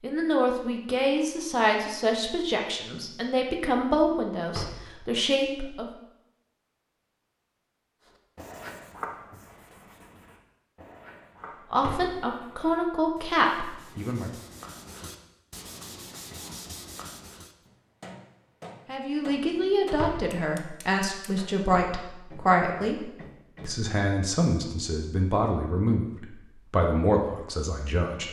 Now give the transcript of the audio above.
In the north, we gaze the sides of such projections, and they become bow windows. The shape of often a conical cap. 이건 말. Have you legally adopted her? Asked Mr. Bright quietly. This has in some instances been bodily removed by the Morlocks, as I judge.